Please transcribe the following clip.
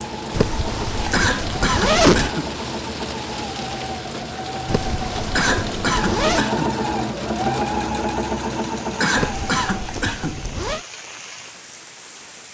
(no speech)